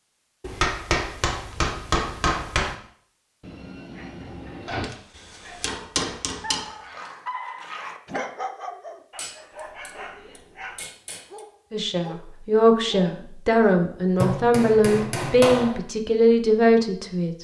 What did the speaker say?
Worcestershire, Yorkshire, Durham and Northumberland being particularly devoted to it.